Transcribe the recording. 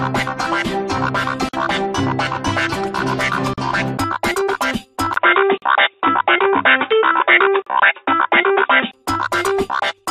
(no speech)